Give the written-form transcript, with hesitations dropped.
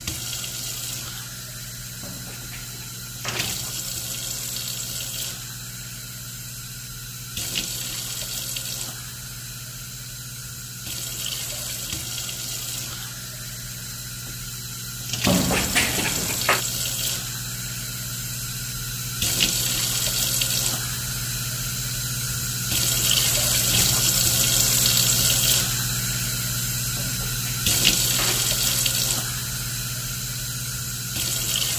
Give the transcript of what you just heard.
(no speech)